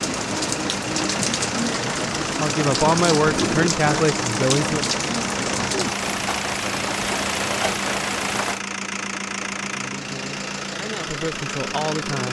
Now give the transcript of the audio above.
I'll give up all my work, turn Catholic, and go into it. I know for birth control all the time.